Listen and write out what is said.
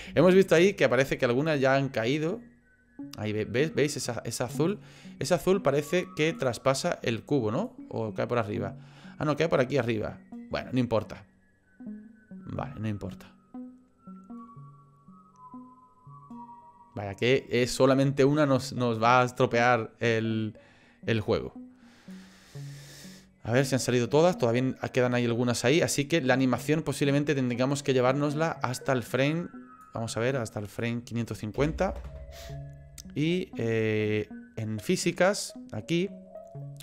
Hemos visto ahí que parece que algunas ya han caído. Ahí veis esa azul. Esa azul parece que traspasa el cubo, ¿no? O cae por arriba. Ah, no, cae por aquí arriba. Bueno, no importa. Vale, no importa. Vaya, que es solamente una nos va a estropear el juego. A ver si han salido todas. Todavía quedan ahí algunas ahí. Así que la animación posiblemente tengamos que llevárnosla hasta el frame. Vamos a ver, hasta el frame 550. Y en físicas, aquí,